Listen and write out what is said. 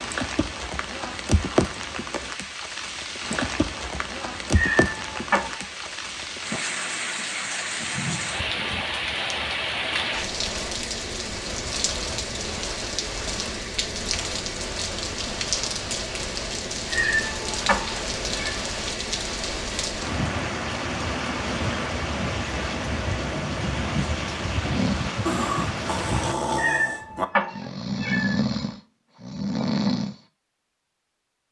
(no speech)